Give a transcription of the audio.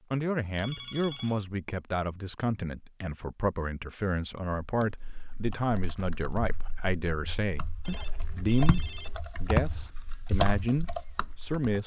On the other hand, Europe must be kept out of this continent, and for proper interference on our part, the time is not yet ripe, I dare say. Deem, guess, imagine, surmise,